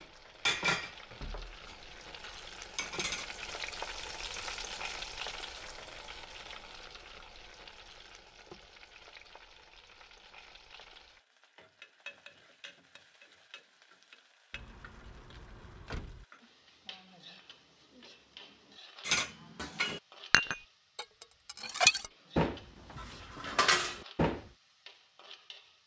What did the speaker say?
(no speech)